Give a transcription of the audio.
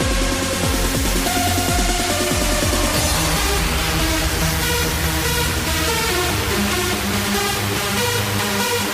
(no speech)